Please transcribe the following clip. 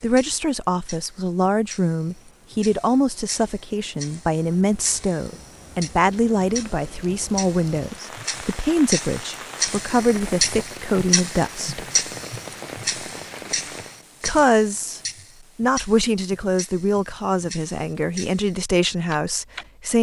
The registrar's office was a large room heated almost to suffocation by an immense stove and badly lighted by 3 small windows, the panes of which were covered with a thick coating of dust. Not wishing to disclose the real cause of his anger, he entered the station house,